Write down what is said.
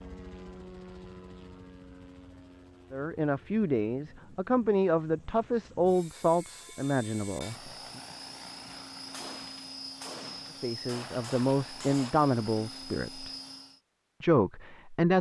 In a few days, a company of the toughest old salts imaginable. Faces of the most indomitable spirit. Joke, and